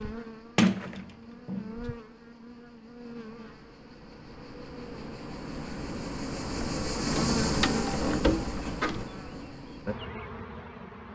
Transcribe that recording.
That's